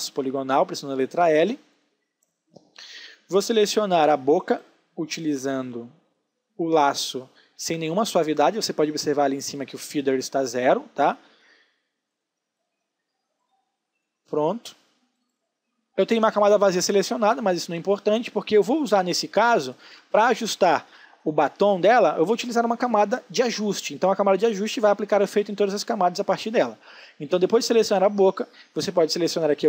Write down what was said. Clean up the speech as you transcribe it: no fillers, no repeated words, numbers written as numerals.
poligonal, pressionando a letra L. Vou selecionar a boca, utilizando o laço sem nenhuma suavidade. Você pode observar ali em cima que o feather está 0, tá? Pronto. Eu tenho uma camada vazia selecionada, mas isso não é importante, porque eu vou usar nesse caso, para ajustar o batom dela, eu vou utilizar uma camada de ajuste. Então a camada de ajuste vai aplicar o efeito em todas as camadas a partir dela. Então depois de selecionar a boca, você pode selecionar aqui